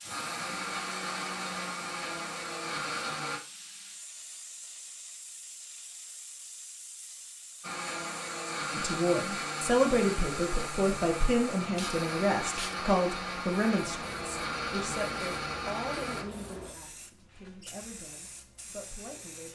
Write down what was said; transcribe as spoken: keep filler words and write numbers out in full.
War. Celebrated paper put forth by Pym and Hampden and the rest, called The Remonstrance, which set forth all the illegal acts the king had ever done, but politely